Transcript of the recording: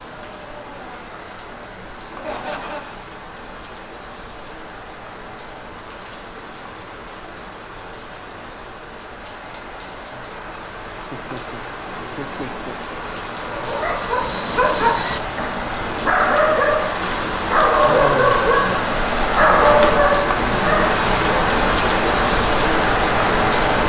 (no speech)